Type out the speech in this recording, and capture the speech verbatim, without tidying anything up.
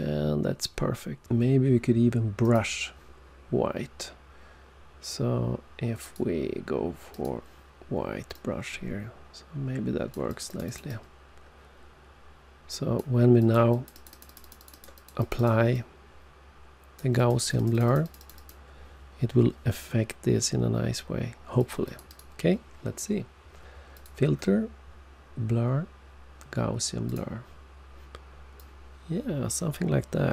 And that's perfect. Maybe we could even brush white. So if we go for white brush here, so maybe that works nicely. So when we now apply the Gaussian blur, it will affect this in a nice way, hopefully. Okay, let's see. Filter, blur, Gaussian blur. Yeah, something like that.